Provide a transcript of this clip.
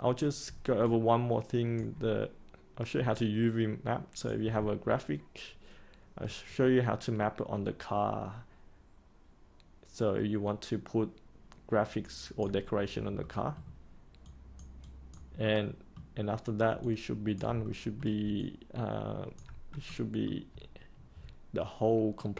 I'll just go over one more thing that I'll show you how to UV map. So if you have a graphic, I'll show you how to map it on the car. So if you want to put graphics or decoration on the car, and after that we should be done. We should be the whole complete